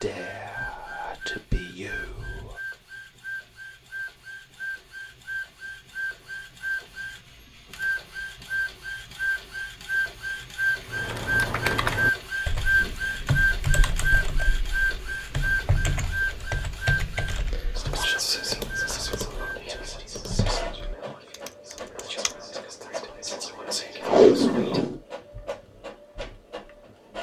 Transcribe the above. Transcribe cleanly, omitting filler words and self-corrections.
Dare to be you.